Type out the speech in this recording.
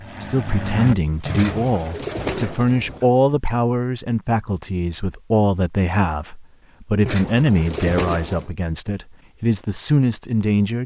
still pretending to do all, to furnish all the powers and faculties with all that they have. But if an enemy dare rise up against it, it is the soonest endangered